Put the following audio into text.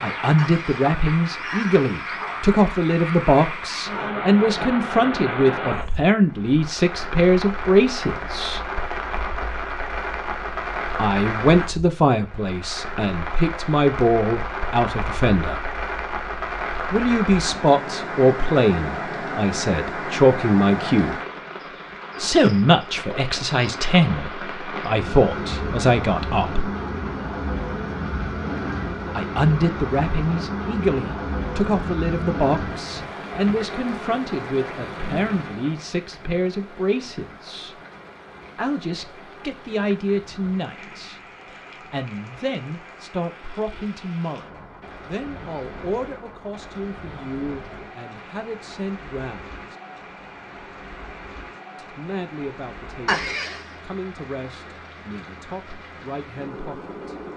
I undid the wrappings eagerly, took off the lid of the box, and was confronted with apparently 6 pairs of braces. I went to the fireplace and picked my ball out of the fender. "Will you be spot or plain?" I said, chalking my cue. So much for exercise 10, I thought as I got up. I undid the wrappings eagerly, took off the lid of the box, and was confronted with apparently 6 pairs of braces. I'll just get the idea tonight, and then start propping tomorrow. Then I'll order a costume for you and have it sent round. Madly about the table, coming to rest near the top right-hand pocket.